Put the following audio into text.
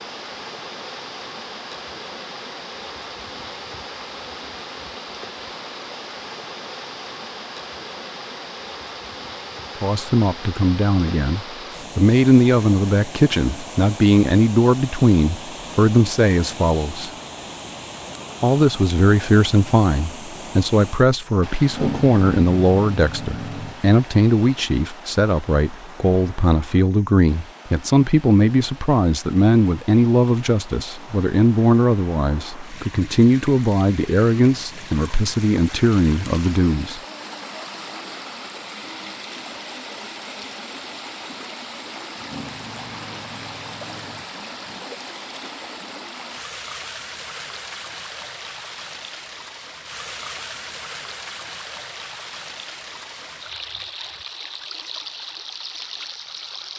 Tossed him up to come down again. The maid in the oven of the back kitchen, not being any door between, heard them say as follows. All this was very fierce and fine, and so I pressed for a peaceful corner in the lower dexter, and obtained a wheat sheaf set upright, gold upon a field of green. Yet some people may be surprised that men with any love of justice, whether inborn or otherwise, could continue to abide the arrogance and rapacity and tyranny of the dues.